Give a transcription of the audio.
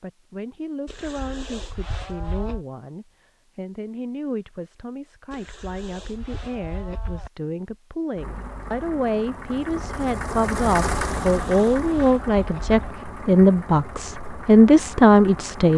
But when he looked around, he could see no one, and then he knew it was Tommy's kite flying up in the air that was doing the pulling. Right away, Peter's head popped off, so all looked like a jack in the box, and this time it stayed